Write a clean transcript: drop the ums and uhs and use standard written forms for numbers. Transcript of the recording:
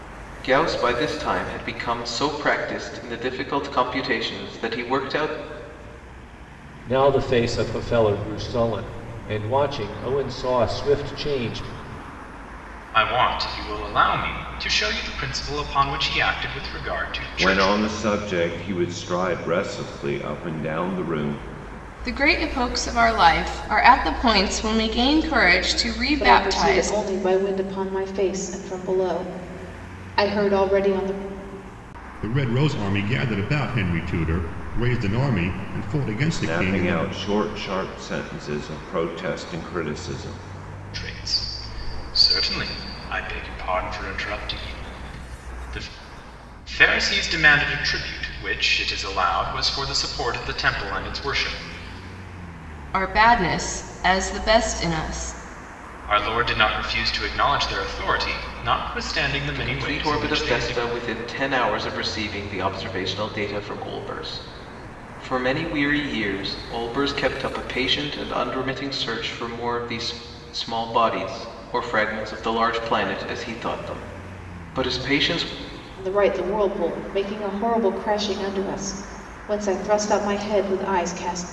Gauss by this time had become so practiced in the difficult computations that he worked out. Now the face of Hofeller grew sullen, and watching, Owen saw a swift change. I want, if you will allow me, to show you the principle upon which he acted with regard to church. When on the subject, he would stride restlessly up and down the room. The great epochs of our life are at the points when we gain courage to rebaptize. But I only by wind upon my face and from below. I heard already on the Red Rose Army gathered about Henry Tudor, raised an army, and fought against the king. Snapping out short, sharp sentences of protest and criticism. Traits. Certainly. I beg your pardon for interrupting you. The Pharisees demanded a tribute, which, it is allowed, was for the support of the temple and its worship. Our badness as the best in us. Our Lord did not refuse to acknowledge their authority, notwithstanding the many ways in which they Vesta within 10 hours of receiving the observational data from Olbers. For many weary years, Olbers kept up a patient and unremitting search for more of these small bodies, or fragments of the large planet as he thought them. But his patience... On the right, the whirlpool, making a horrible crashing under us, whence I thrust out my head with eyes cast